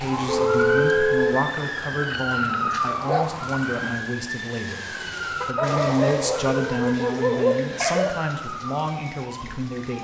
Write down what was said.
pages of the mint morocco-covered volume, I almost wonder at my wasted labor. The random notes jotted down now and then, sometimes with long intervals between their dates,